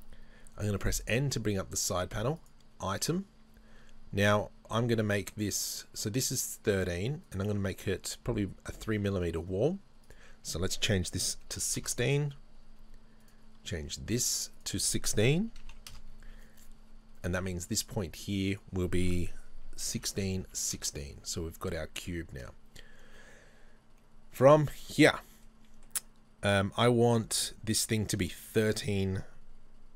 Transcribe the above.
I'm going to press N to bring up the side panel, item. Now I'm going to make this, so this is 13, and I'm going to make it probably a 3mm wall. So let's change this to 16, change this to 16, and that means this point here will be 16, 16. So we've got our cube now. From here, I want this thing to be 13